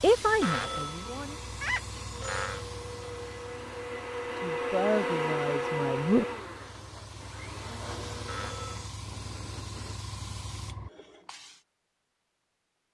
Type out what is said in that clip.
If I had the one to burglarize my room.